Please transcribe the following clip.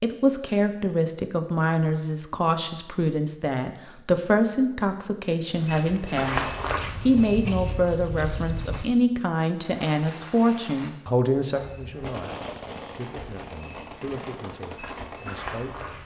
It was characteristic of Myners' cautious prudence that, the first intoxication having passed, he made no further reference of any kind to Anna's fortune. Holding the sacrificial light, stood looking at them, full of dignity, and spoke